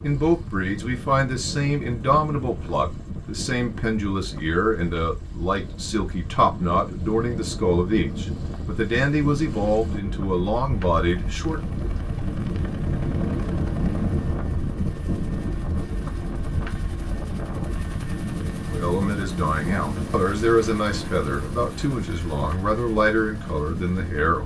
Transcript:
In both breeds, we find the same indomitable pluck, the same pendulous ear, and a light silky topknot adorning the skull of each, but the Dandy was evolved into a long-bodied, short... element is dying out. There is a nice feather, about 2 inches long, rather lighter in color than the hair